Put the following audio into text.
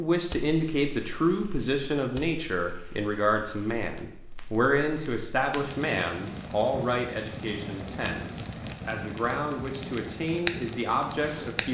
wish to indicate the true position of nature in regard to man, wherein to establish man, all right education 10, as the ground which to attain is the object of